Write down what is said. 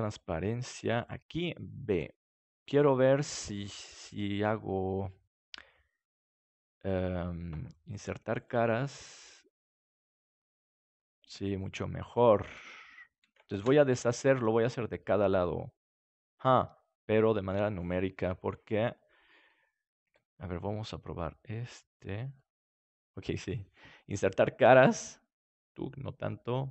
transparencia. Aquí B. Quiero ver si hago insertar caras. Sí, mucho mejor. Entonces voy a deshacerlo, voy a hacer de cada lado. Pero de manera numérica, porque... A ver, vamos a probar este. Ok, sí. Insertar caras. Tú, no tanto.